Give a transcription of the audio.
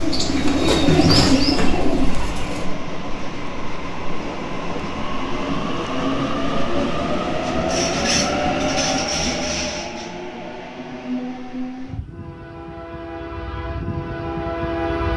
(no speech)